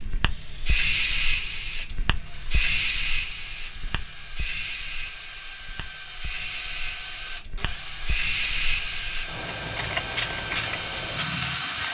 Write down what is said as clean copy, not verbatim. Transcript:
(no speech)